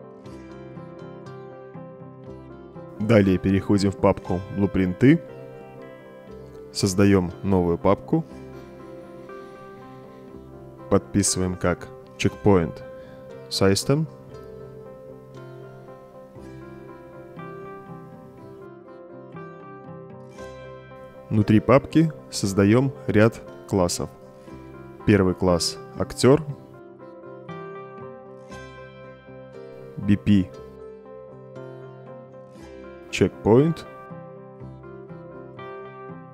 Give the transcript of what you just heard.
Далее переходим в папку «Блупринты». Создаем новую папку. Подписываем как Checkpoint System. Внутри папки создаем ряд классов. Первый класс – актер, BP, Checkpoint,